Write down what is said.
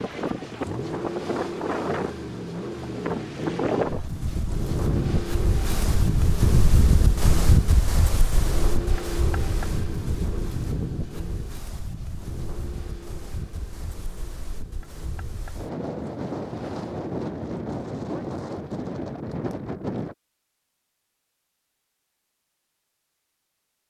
(no speech)